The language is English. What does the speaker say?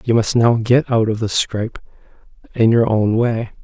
You must now get out of the scrape in your own way.